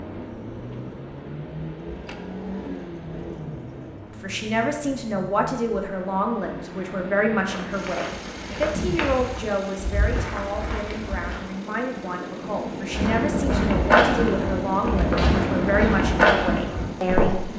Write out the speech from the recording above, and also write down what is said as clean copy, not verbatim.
for she never seemed to know what to do with her long limbs, which were very much in her way. 15-year-old Jo was very tall, thin, and brown, and reminded one of a colt, for she never seemed to know what to do with her long limbs, which were very much in her way. Mary